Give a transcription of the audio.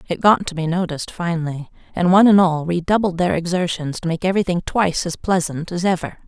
It got to be noticed finally, and one and all redoubled their exertions to make everything twice as pleasant as ever.